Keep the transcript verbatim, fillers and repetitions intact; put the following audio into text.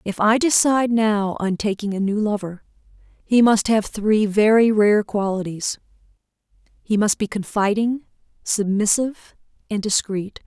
If I decide now on taking a new lover, he must have three very rare qualities. He must be confiding, submissive, and discreet.